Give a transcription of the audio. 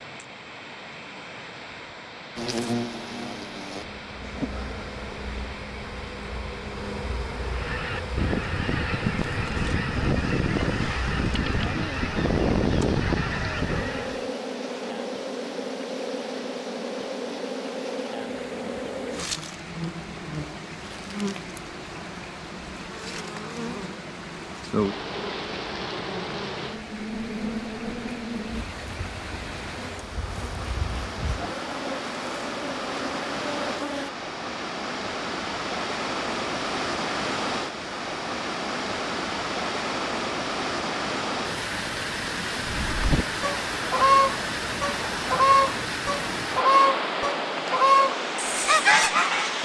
So